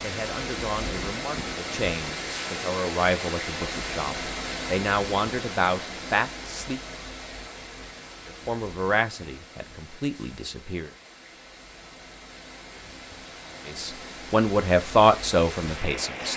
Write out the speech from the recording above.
They had undergone a remarkable change since our arrival at the butcher shop. They now wandered about, fat, sleek. Their former voracity had completely disappeared. One would have thought so from the pacings.